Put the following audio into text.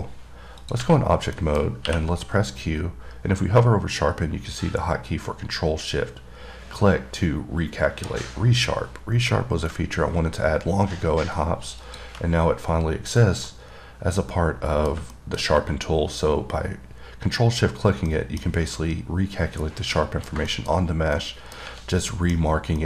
Let's go in object mode and let's press Q, and if we hover over sharpen, you can see the hotkey for Control Shift click to recalculate. Resharp. Resharp was a feature I wanted to add long ago in Hops, and now it finally exists as a part of the sharpen tool. So by Control Shift clicking it, you can basically recalculate the sharp information on the mesh, just remarking